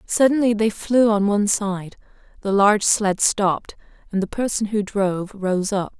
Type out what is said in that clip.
Suddenly they flew on one side. The large sled stopped, and the person who drove rose up.